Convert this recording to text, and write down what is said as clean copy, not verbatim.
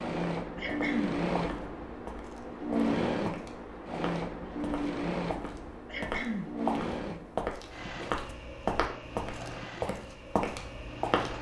(no speech)